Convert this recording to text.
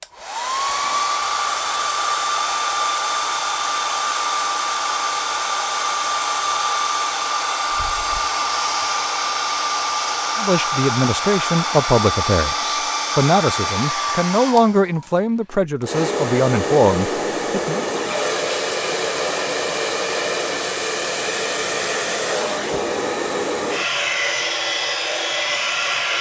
The administration of public affairs. Fanaticism can no longer inflame the prejudices of the uninformed.